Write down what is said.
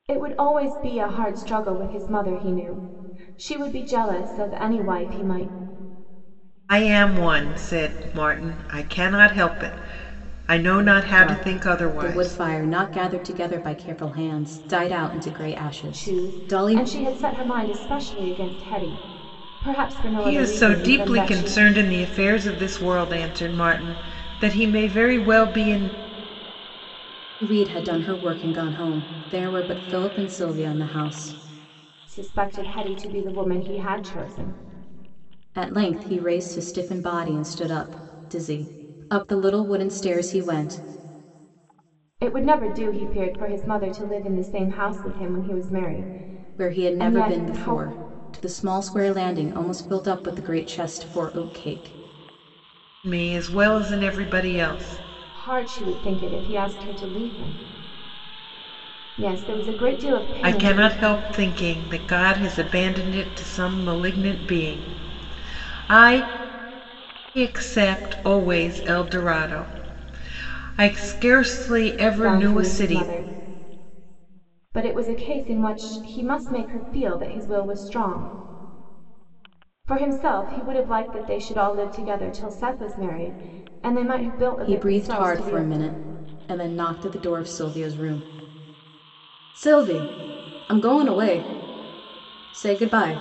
It would always be a hard struggle with his mother, he knew. She would be jealous of any wife he might. "I am one," said Martin. "I cannot help it. I know not how to think otherwise." The wood fire, not gathered together by careful hands, died out into grey ashes. And she had set her mind especially against Hetty. Perhaps for no other reason. "He is so deeply concerned in the affairs of this world," answered Martin, "that he may very well be in..." Reed had done her work and gone home. There were but Philip and Sylvia in the house. Suspected Hetty to be the woman he had chosen. At length he raised his stiffened body and stood up, dizzy. Up the little wooden stairs he went. It would never do, he feared, for his mother to live in the same house with him when he was married, where he had never been before, to the small square landing almost filled up with the great chest for oat cake. Me as well as in everybody else. Hard she would think it if he asked her to leave him. Yes, there was a great deal of pain. I cannot help thinking that God has abandoned it to some malignant being. I except always El Dorado. I scarcely ever knew a city. But it was a case in which he must make her feel that his will was strong. For himself, he would have liked that they should all live together till Seth was married, and they might have built a bit. He breathed hard for a minute, and then knocked at the door of Sylvia's room. "Sylvie, I'm going away. Say goodbye."